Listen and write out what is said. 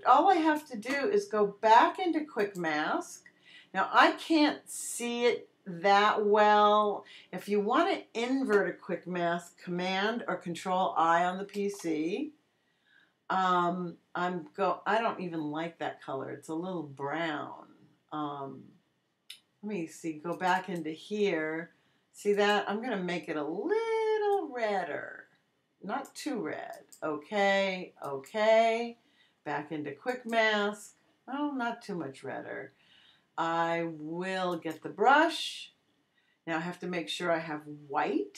All I have to do is go back into Quick Mask. Now I can't see it that well. If you want to invert a Quick Mask, Command or Control I on the PC. I don't even like that color. It's a little brown. Let me see, go back into here. See that? I'm going to make it a little redder. Not too red. Okay, okay. Back into Quick Mask. Oh, not too much redder. I will get the brush. Now I have to make sure I have white.